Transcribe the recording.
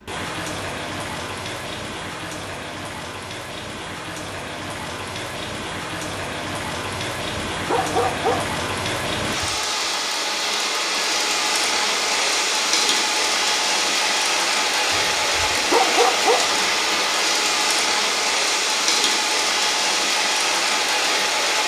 (no speech)